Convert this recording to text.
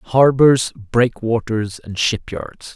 harbors, breakwaters, and shipyards.